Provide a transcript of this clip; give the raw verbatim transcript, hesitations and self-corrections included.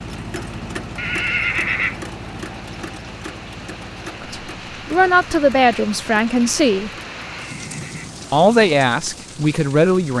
Run up to the bedrooms, Frank, and see. All they ask, we could readily grant.